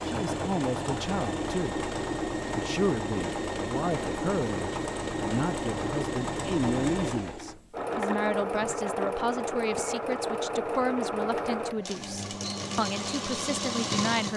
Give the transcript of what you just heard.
She's almost a child, too. Assuredly, a wife of her age will not give her husband any uneasiness. His marital breast is the repository of secrets which decorum is reluctant to adduce. And too persistently denied her